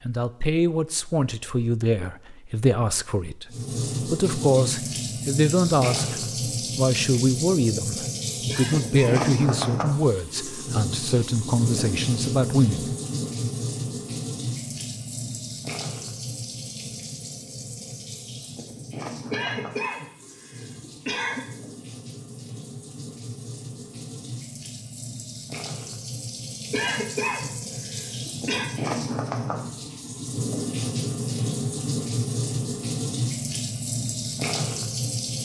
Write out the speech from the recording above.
and I'll pay what's wanted for you there, if they ask for it. But of course, if they don't ask, why should we worry them? We could not bear to hear certain words and certain conversations about women.